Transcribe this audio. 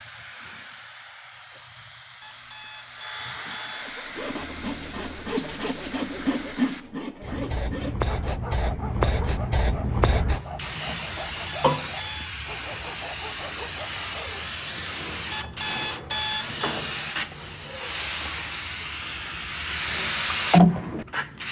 (no speech)